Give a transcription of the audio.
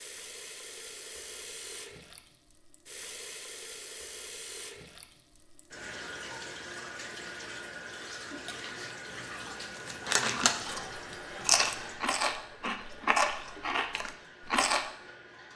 (no speech)